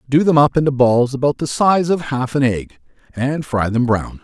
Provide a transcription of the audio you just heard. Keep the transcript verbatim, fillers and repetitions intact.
Do them up into balls about the size of half an egg, and fry them brown.